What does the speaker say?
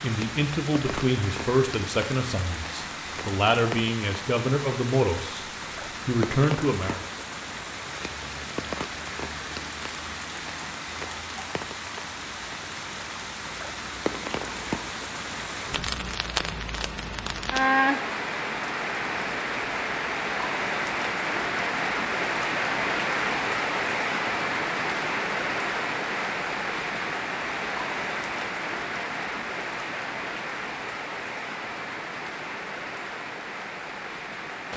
In the interval between his first and second assignments, the latter being as governor of the Moros, he returned to America.